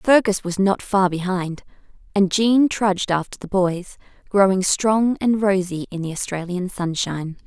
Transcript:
Fergus was not far behind, and Jean trudged after the boys, growing strong and rosy in the Australian sunshine.